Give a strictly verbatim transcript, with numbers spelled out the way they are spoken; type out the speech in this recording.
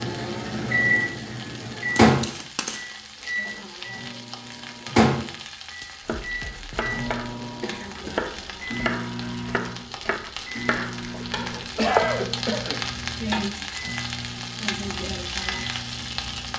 James, I think the other side.